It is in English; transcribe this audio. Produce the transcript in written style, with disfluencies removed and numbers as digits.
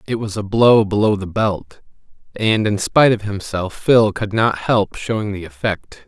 It was a blow below the belt, and in spite of himself, Phil could not help showing the effect.